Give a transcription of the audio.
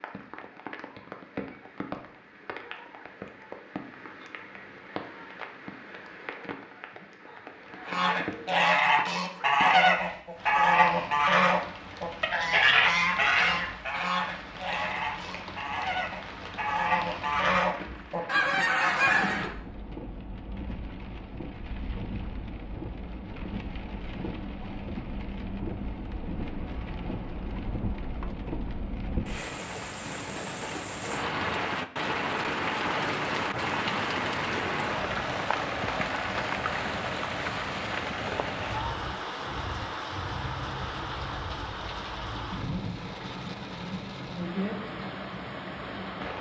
(no speech)